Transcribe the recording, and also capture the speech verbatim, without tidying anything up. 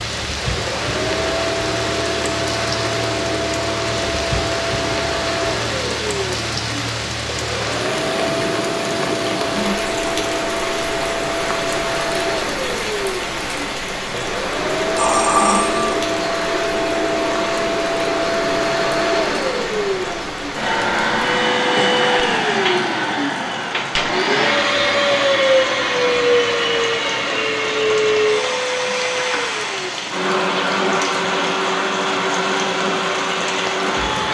(no speech)